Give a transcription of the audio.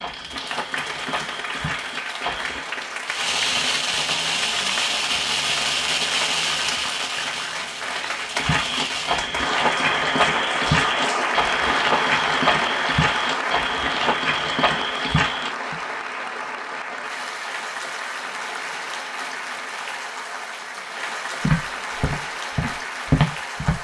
(no speech)